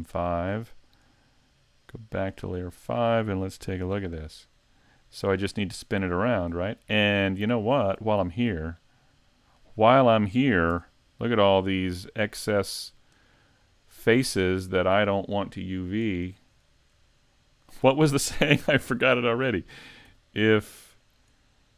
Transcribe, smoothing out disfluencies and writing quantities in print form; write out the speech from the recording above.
5. Go back to layer 5 and let's take a look at this. So I just need to spin it around, right? And you know what? While I'm here, look at all these excess faces that I don't want to UV. What was the saying? I forgot it already. If